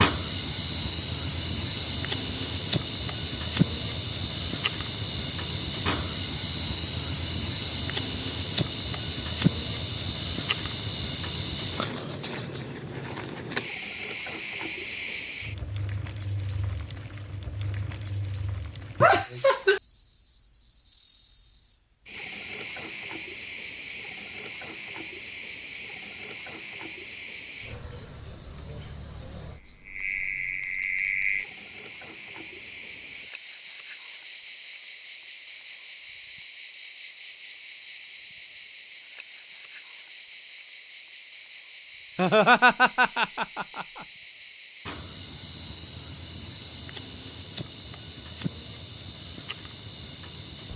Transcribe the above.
(no speech)